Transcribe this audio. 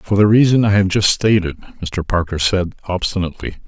For the reason I have just stated, Mr. Parker said obstinately.